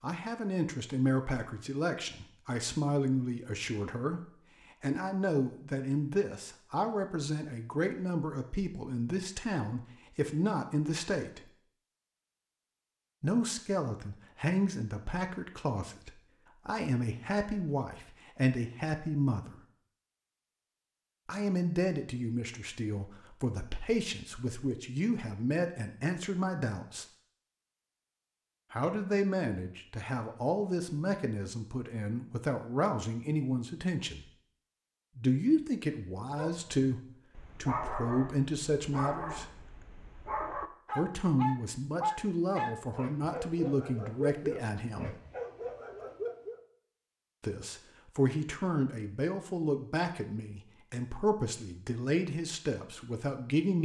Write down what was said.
"I have an interest in Mayor Packard's election," I smilingly assured her, "and I know that in this I represent a great number of people in this town, if not in the state." "No skeleton hangs in the Packard closet. I am a happy wife and a happy mother." "I am indebted to you, Mr. Steele, for the patience with which you have met and answered my doubts." How did they manage to have all this mechanism put in without rousing anyone's attention? Do you think it wise to probe into such matters? Her tone was much too level for her not to be looking directly at him. For he turned a baleful look back at me and purposely delayed his steps without giving